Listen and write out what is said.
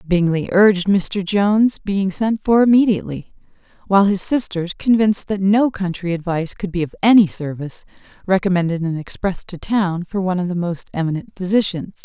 Bingley urged Mr. Jones being sent for immediately, while his sisters, convinced that no country advice could be of any service, recommended an express to town for one of the most eminent physicians.